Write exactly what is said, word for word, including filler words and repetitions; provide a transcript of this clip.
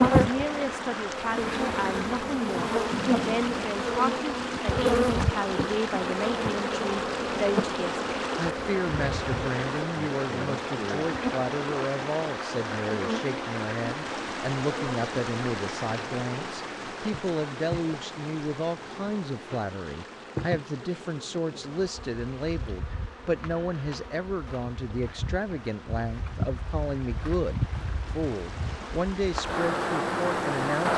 Our mainly study of character and nothing more. Then the French party and England was carried away by the mighty infantry down to Guestwick. I fear, Master Brandon, you are the most adroit flatterer of all, said Mary, shaking her head and looking up at him with a side glance. People have deluged me with all kinds of flattery. I have the different sorts listed and labeled, but no one has ever gone to the extravagant length of calling me good, fool. One day spread through court and announced